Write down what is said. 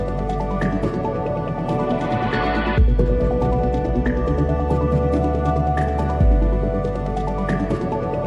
(no speech)